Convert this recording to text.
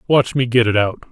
Watch me get it out.